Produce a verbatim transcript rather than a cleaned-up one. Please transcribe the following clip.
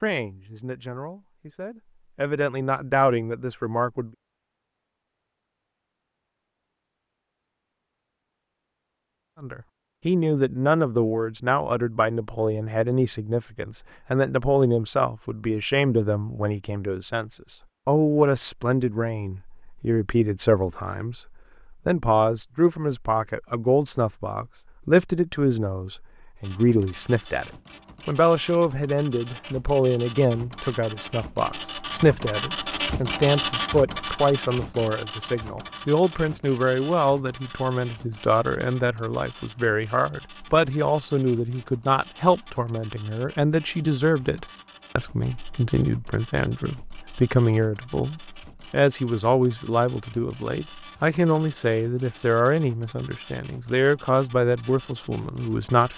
Strange, isn't it, General? He said, evidently not doubting that this remark would be thunder. He knew that none of the words now uttered by Napoleon had any significance, and that Napoleon himself would be ashamed of them when he came to his senses. "Oh, what a splendid rain!" he repeated several times, then paused, drew from his pocket a gold snuff-box, lifted it to his nose, and greedily sniffed at it. When Balashov had ended, Napoleon again took out his snuff-box, sniffed at it, and stamped his foot twice on the floor as a signal. The old prince knew very well that he tormented his daughter and that her life was very hard, but he also knew that he could not help tormenting her and that she deserved it. "Ask me," continued Prince Andrew, becoming irritable, as he was always liable to do of late. "I can only say that if there are any misunderstandings, they are caused by that worthless woman who is not